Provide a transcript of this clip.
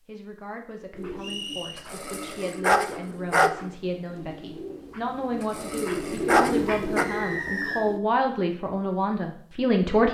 His regard was a compelling force with which he had lived and grown since he had known Becky. Not knowing what to do, he could only rub her hands and call wildly for Onawanda, feeling toward